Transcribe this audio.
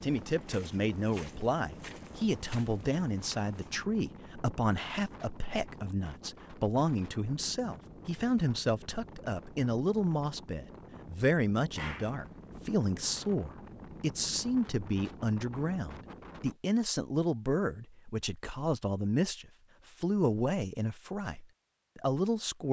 Timmy Tiptoes made no reply. He had tumbled down inside the tree upon half a peck of nuts belonging to himself. He found himself tucked up in a little moss bed, very much in the dark, feeling sore. It seemed to be underground. The innocent little bird which had caused all the mischief flew away in a fright. A little